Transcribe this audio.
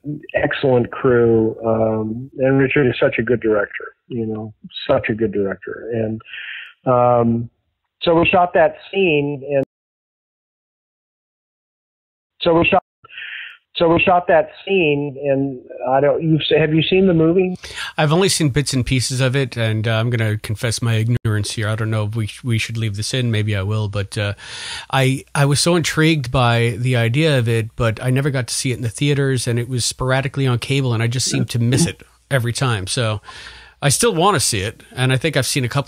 excellent crew. And Richard is such a good director, such a good director. And so we shot that scene, and have you seen the movie? I've only seen bits and pieces of it, and I'm going to confess my ignorance here. I don't know if we should leave this in. Maybe I will, but I was so intrigued by the idea of it, but I never got to see it in the theaters, and it was sporadically on cable, and I just seemed to miss it every time. So I still want to see it, and I think I've seen a couple